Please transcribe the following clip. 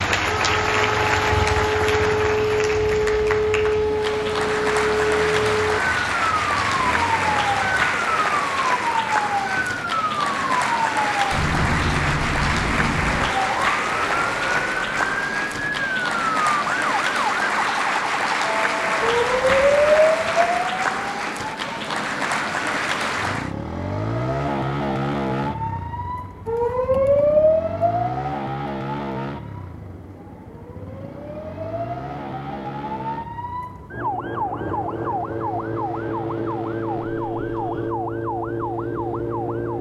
(no speech)